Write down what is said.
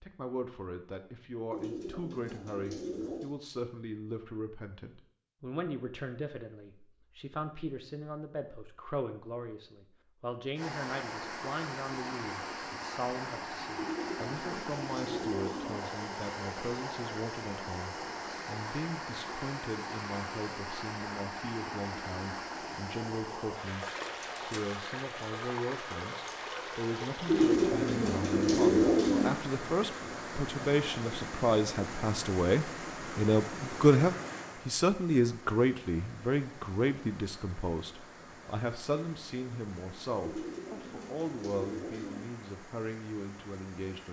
Take my word for it that if you are in too great a hurry, you will certainly live to repent it." When Wendy returned diffidently, she found Peter sitting on the bedpost crowing gloriously, while Jane in her nightie was flying round the room in solemn ecstasy. "A letter from my steward tells me that my presence is wanted at home, and being disappointed in my hope of seeing the Marquis of Longtown and General Courtenay, who are some of my very old friends, there is nothing to detain me longer in London." After the first perturbation of surprise had passed away, good heaven, he certainly is greatly, very greatly discomposed. I have seldom seen him more so. What for all the world be the means of hurrying you into an engagement?